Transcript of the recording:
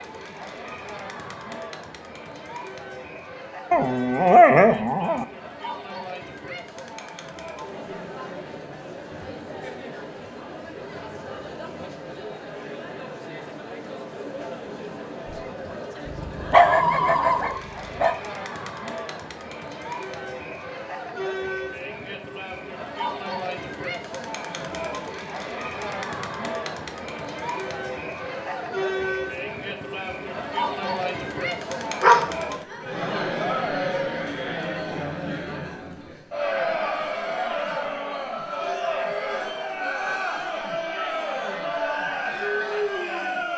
(no speech)